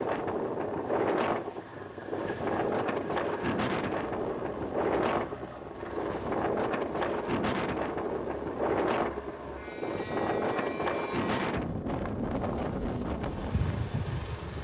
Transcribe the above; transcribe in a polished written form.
(no speech)